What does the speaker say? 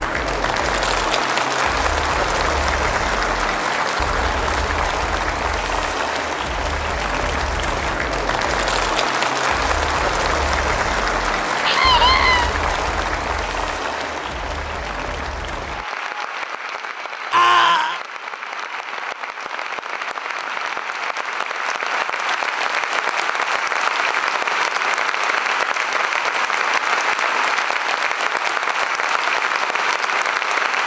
(no speech)